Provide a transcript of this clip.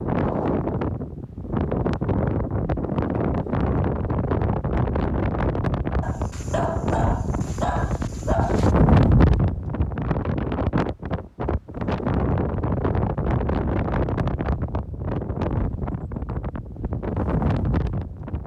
(no speech)